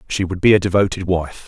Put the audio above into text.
She would be a devoted wife.